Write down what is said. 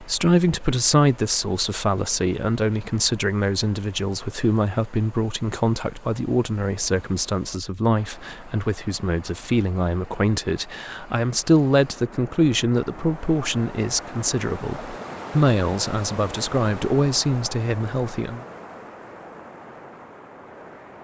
Striving to put aside this source of fallacy, and only considering those individuals with whom I have been brought in contact by the ordinary circumstances of life, and with whose modes of feeling I am acquainted, I am still led to the conclusion that the proportion is considerable. Males, as above described, always seems to him healthier.